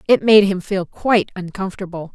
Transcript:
It made him feel quite uncomfortable.